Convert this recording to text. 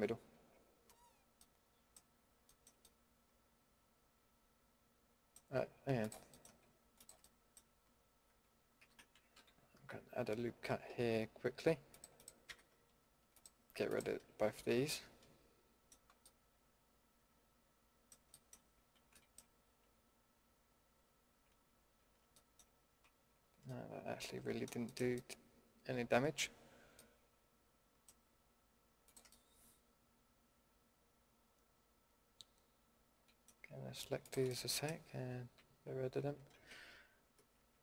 Middle. Man. I'm going to add a loop cut here quickly. Get rid of both these. No, that actually really didn't do any damage. Okay, let's select these a sec and get rid of them.